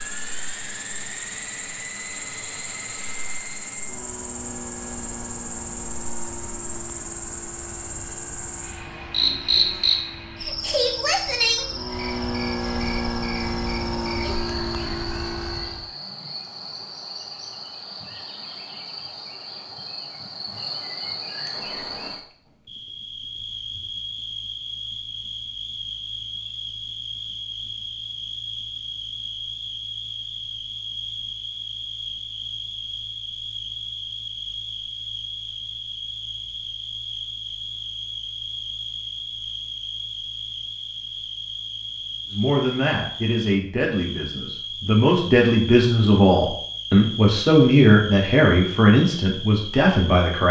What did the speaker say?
Keep listening. More than that, it is a deadly business. The most deadly business of all was so near that Harry, for an instant, was deafened by the crash.